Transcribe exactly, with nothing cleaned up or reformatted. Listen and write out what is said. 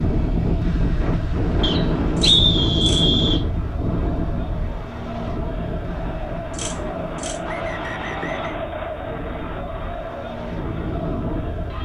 (no speech)